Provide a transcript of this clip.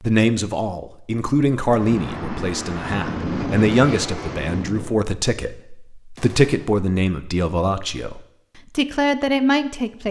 The names of all, including Carlini, were placed in a hat, and the youngest of the band drew forth a ticket. The ticket bore the name of Diavolaccio. Declared that it might take place